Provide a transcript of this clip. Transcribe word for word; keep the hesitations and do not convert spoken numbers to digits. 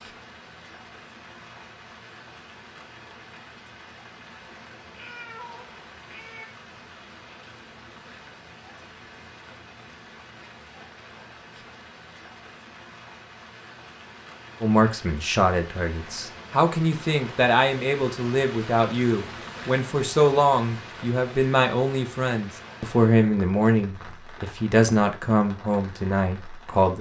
Marksman shot at targets. How can you think that I am able to live without you, when for so long you have been my only friend? For him in the morning, if he does not come home tonight, called